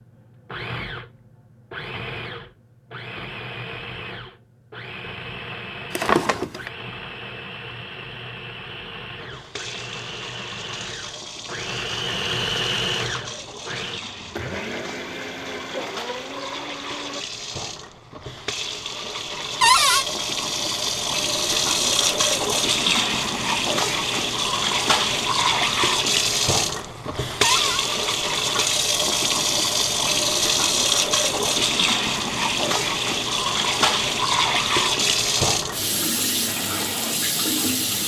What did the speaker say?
(no speech)